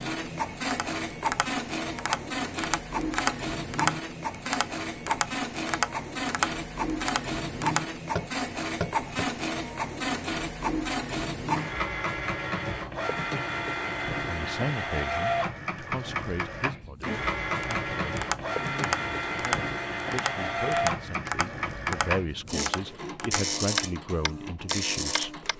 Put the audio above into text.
On the same occasion, House praised his body that in the 13th century, for various causes, it had gradually grown into disuse.